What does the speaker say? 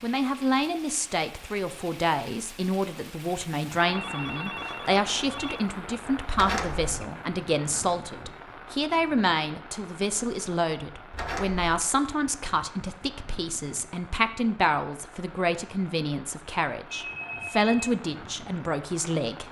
When they have lain in this state 3 or 4 days, in order that the water may drain from them, they are shifted into a different part of the vessel and again salted. Here they remain till the vessel is loaded, when they are sometimes cut into thick pieces and packed in barrels for the greater convenience of carriage. Fell into a ditch and broke his leg.